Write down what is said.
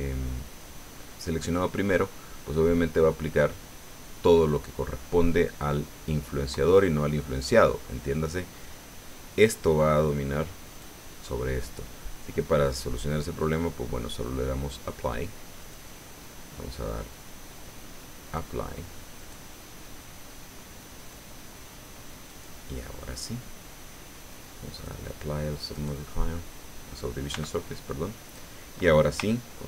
seleccionado primero, pues obviamente va a aplicar todo lo que corresponde al influenciador y no al influenciado, entiéndase. Esto va a dominar sobre esto. Así que para solucionar ese problema, pues bueno, solo le damos apply. Vamos a dar apply. Y ahora sí, vamos a darle apply al subdivision surface, perdón. Y ahora sí, con